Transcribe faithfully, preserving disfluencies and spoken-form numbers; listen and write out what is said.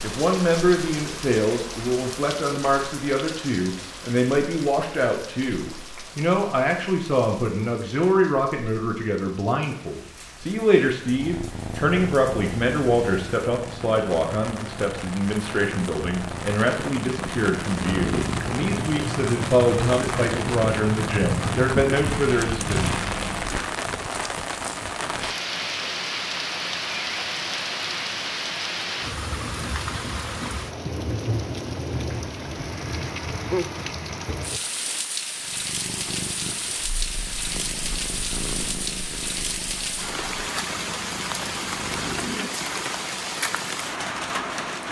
If one member of the unit fails, it will reflect on the marks of the other two, and they might be washed out too. You know, I actually saw him put an auxiliary rocket motor together blindfold. See you later, Steve. Turning abruptly, Commander Walters stepped off the slidewalk onto the steps of the administration building and rapidly disappeared from view. In these weeks that had followed Tom's fight with Roger in the gym, there had been no further incidents.